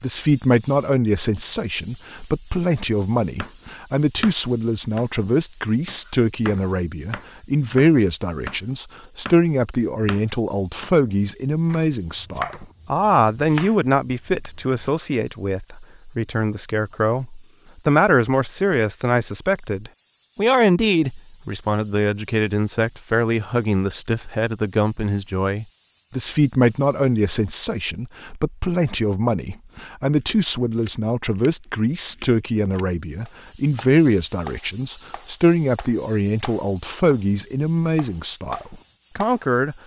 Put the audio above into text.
This feat made not only a sensation, but plenty of money, and the two swindlers now traversed Greece, Turkey and Arabia in various directions, stirring up the Oriental old fogies in amazing style. "Ah, then you would not be fit to associate with," returned the Scarecrow. "The matter is more serious than I suspected." "We are indeed," responded the educated insect, fairly hugging the stiff head of the Gump in his joy. This feat made not only a sensation, but plenty of money, and the two swindlers now traversed Greece, Turkey and Arabia in various directions, stirring up the Oriental old fogies in amazing style. "Conquered?